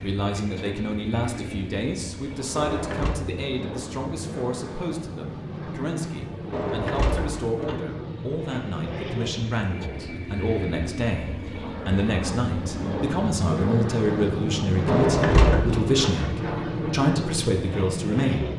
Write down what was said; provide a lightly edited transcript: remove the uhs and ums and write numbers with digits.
Realizing that they can only last a few days, we've decided to come to the aid of the strongest force opposed to them, Kerensky, and help to restore order. All that night the Commission ran with it, and all the next day. And the next night, the Commissar of the Military Revolutionary Committee, Little Vishniak, tried to persuade the girls to remain.